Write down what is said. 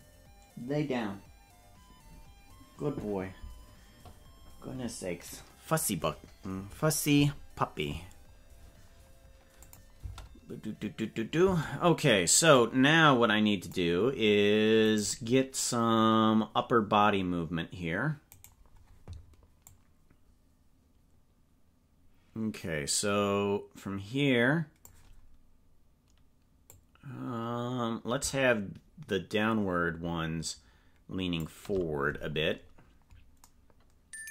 Lay down. Good boy. Goodness sakes. Fussy fussy puppy. Okay, so now what I need to do is get some upper body movement here. Okay, so from here, let's have the downward ones leaning forward a bit.